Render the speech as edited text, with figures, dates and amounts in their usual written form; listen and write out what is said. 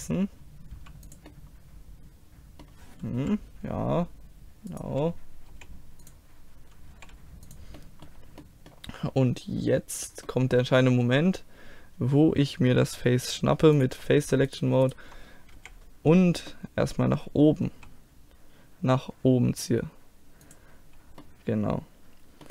Ja, genau. Und jetzt kommt der entscheidende Moment, wo ich mir das Face schnappe mit Face Selection Mode und erstmal nach oben ziehe. Genau.